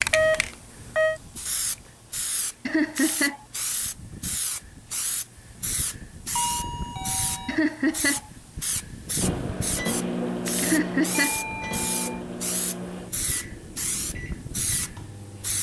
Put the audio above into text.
(no speech)